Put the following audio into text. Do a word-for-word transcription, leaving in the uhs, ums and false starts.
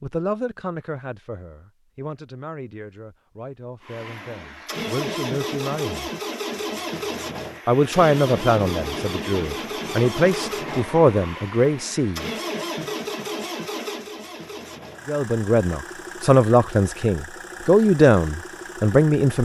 With the love that Connachar had for her, he wanted to marry Deirdre right off there and then. Will she, will she marry him? I will try another plan on them, said the druid, and he placed before them a grey sea. Gelban Grednock, son of Loughlin's king, go you down and bring me information.